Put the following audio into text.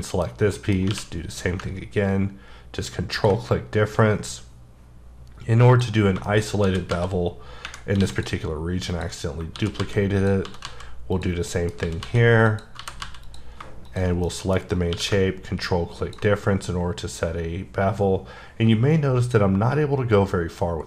select this piece, do the same thing again, just control click difference. In order to do an isolated bevel in this particular region, I accidentally duplicated it. We'll do the same thing here, and we'll select the main shape, control click difference in order to set a bevel. And you may notice that I'm not able to go very far with